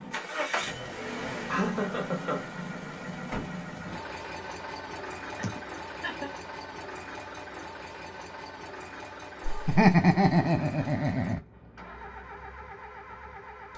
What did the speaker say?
(no speech)